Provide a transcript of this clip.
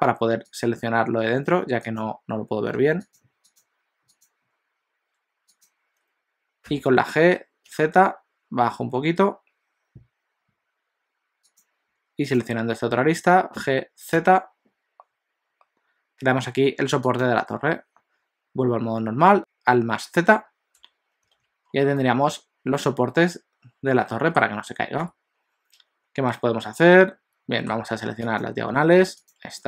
para poder seleccionarlo de dentro, ya que no lo puedo ver bien. Y con la G, Z, bajo un poquito. Y seleccionando esta otra lista, G, Z, damos aquí el soporte de la torre. Vuelvo al modo normal, al más Z. Y ahí tendríamos los soportes de la torre para que no se caiga. ¿Qué más podemos hacer? Bien, vamos a seleccionar las diagonales. Esta